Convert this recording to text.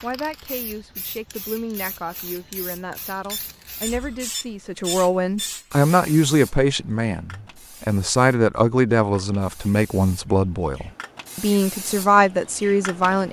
Why that cayuse would shake the blooming neck off you if you were in that saddle. I never did see such a whirlwind. I am not usually a patient man, and the sight of that ugly devil is enough to make one's blood boil. Being could survive that series of violent